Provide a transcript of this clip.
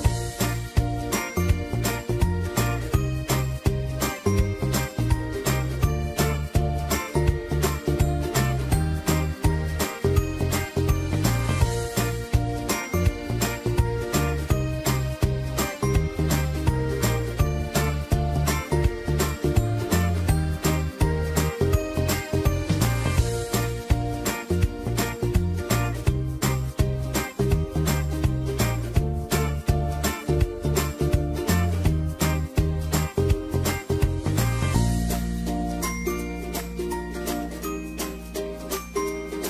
(no speech)